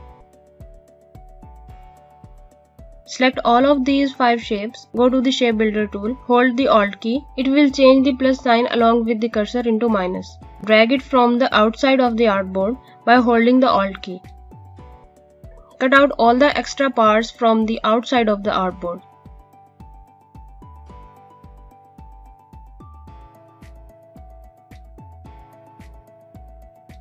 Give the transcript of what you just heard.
Select all of these 5 shapes. Go to the Shape Builder tool. Hold the Alt key. It will change the plus sign along with the cursor into minus. Drag it from the outside of the artboard by holding the Alt key. Cut out all the extra parts from the outside of the artboard.